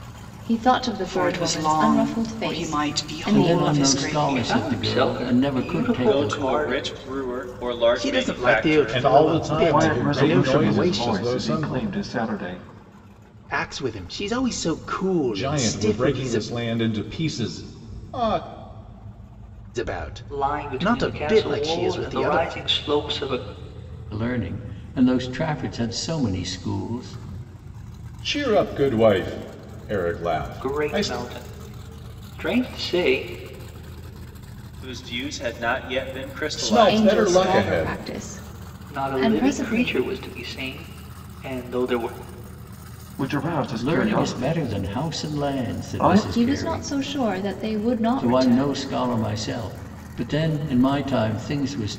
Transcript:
He thought of the fort was long, unruffled face, he might be home of his great himself, and never could go to a rich brewer or large manufacturer. And all the time, quiet resolution the way she was, he claimed his Saturday. Acts with him. She's always so cool. Giant, we're breaking this land into pieces. About lying not a bit like she is with the rising slopes of a learning, and those Traffords had so many schools. Cheer up, good wife. Eric laughed. Great mountain. Strange to say, whose views had not yet been crystallized. Better luck ahead. Practice. Not a living creature was to be seen, and though there were, which aroused his curiosity. Learning is better than house and land, said Mrs. Carey. He was not so sure that they would not return. I'm no scholar myself, but then, in my time, things was